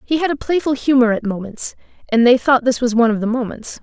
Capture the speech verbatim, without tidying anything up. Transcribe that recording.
He had a playful humor at moments, and they thought this was one of the moments.